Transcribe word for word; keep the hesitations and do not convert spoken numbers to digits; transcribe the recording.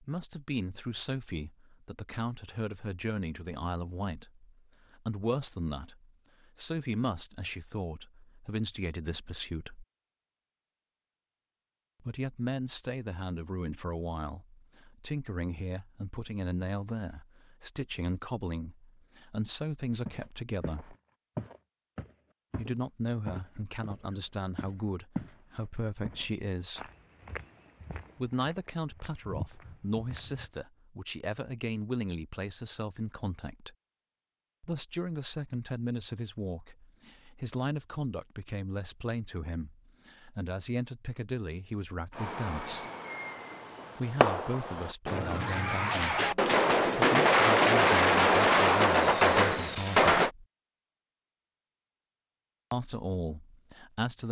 It must have been through Sophie that the Count had heard of her journey to the Isle of Wight. And worse than that, Sophie must, as she thought, have instigated this pursuit. But yet men stay the hand of ruin for a while, tinkering here and putting in a nail there, stitching and cobbling, and so things are kept together. You do not know her and cannot understand how good, how perfect she is. With neither Count Pateroff nor his sister would she ever again willingly place herself in contact. Thus, during the second ten minutes of his walk, his line of conduct became less plain to him, and as he entered Piccadilly he was racked with doubts. We have, both of us, played our game badly. After all, as to the